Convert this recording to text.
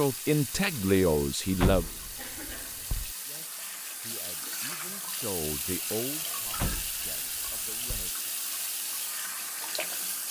intaglios he loved. He had even sold the old